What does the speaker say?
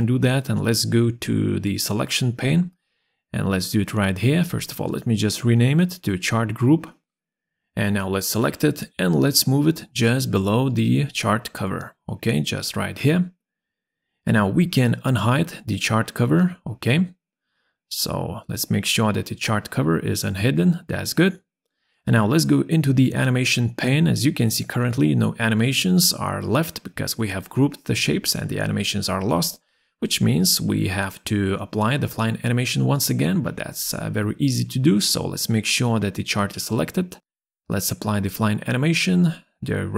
do that, and let's go to the selection pane, and let's do it right here. First of all, let me just rename it to chart group, and now let's select it and let's move it just below the chart cover. Okay, just right here. And now we can unhide the chart cover. Okay, so let's make sure that the chart cover is unhidden. That's good. And now let's go into the animation pane. As you can see, currently no animations are left because we have grouped the shapes and the animations are lost, which means we have to apply the flying animation once again, but that's very easy to do. So let's make sure that the chart is selected. Let's apply the flying animation. The